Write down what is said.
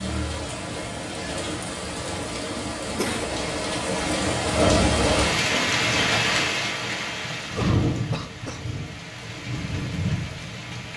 (no speech)